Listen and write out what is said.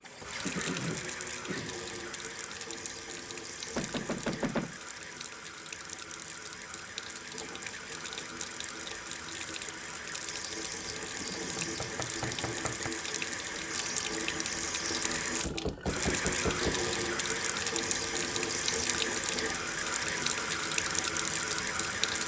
(no speech)